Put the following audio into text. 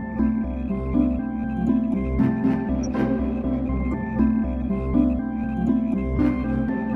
(no speech)